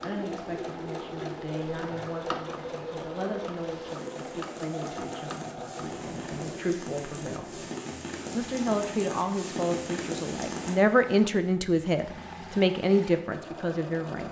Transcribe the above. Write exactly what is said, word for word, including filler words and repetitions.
I didn't expect to be at you today. I'm in work conditions, so let us know each other to keep clinging to each other and be truthful for real. Mister Heller treated all his fellow creatures alike, never entered into his head to make any difference because of your rank.